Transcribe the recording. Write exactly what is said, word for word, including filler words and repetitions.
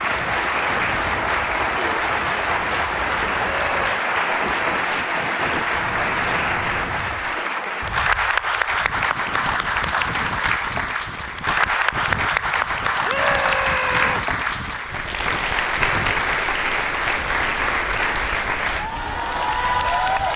(no speech)